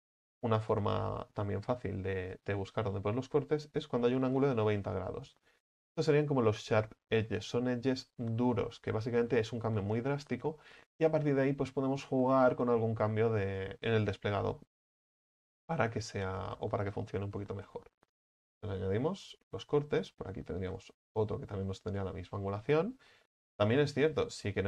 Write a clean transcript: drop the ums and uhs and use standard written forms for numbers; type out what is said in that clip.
Una forma también fácil de buscar dónde poner los cortes es cuando hay un ángulo de 90 grados. Estos serían como los sharp edges, son edges duros, que básicamente es un cambio muy drástico y a partir de ahí pues podemos jugar con algún cambio en el desplegado para que funcione un poquito mejor. Le añadimos los cortes, por aquí tendríamos otro que también nos tendría la misma angulación. También es cierto, si queremos